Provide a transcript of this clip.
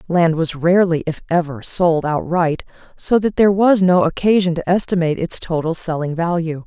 Land was rarely, if ever, sold outright, so that there was no occasion to estimate its total selling value.